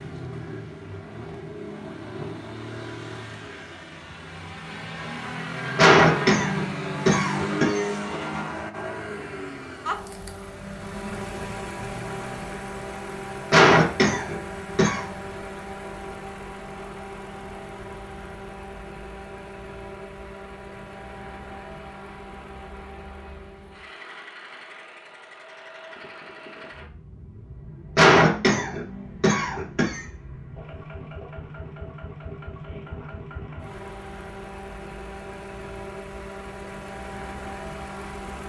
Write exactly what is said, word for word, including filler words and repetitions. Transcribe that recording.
(no speech)